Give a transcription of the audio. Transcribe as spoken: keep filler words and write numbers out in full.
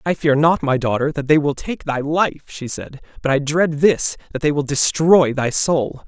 "I fear not, my daughter, that they will take thy life," she said, "but I dread this, that they will destroy thy soul."